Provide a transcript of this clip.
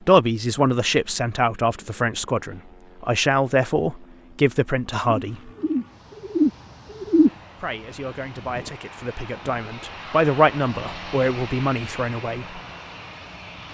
Dives is one of the ships sent out after the French squadron. I shall, therefore, give the print to Hardy. Pray, as you are going to buy a ticket for the Piggot Diamond, buy the right number, or it will be money thrown away.